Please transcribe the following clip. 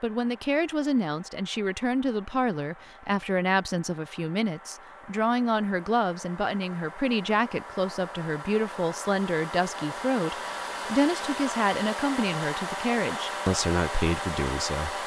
But when the carriage was announced and she returned to the parlor, after an absence of a few minutes, drawing on her gloves and buttoning her pretty jacket close up to her beautiful, slender, dusky throat, Dennis took his hat and accompanied her to the carriage. Unless they're not paid for doing so.